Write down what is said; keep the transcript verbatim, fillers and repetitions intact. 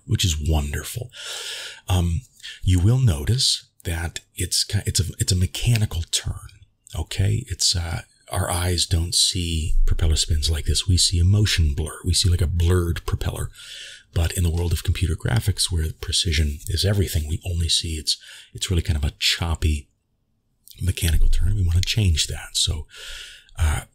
which is wonderful. Um, you will notice that it's it's a it's a mechanical turn. Okay, it's uh, our eyes don't see propeller spins like this. We see a motion blur. We see like a blurred propeller. But in the world of computer graphics, where precision is everything, we only see it's it's really kind of a choppy mechanical turn. We want to change that. So uh,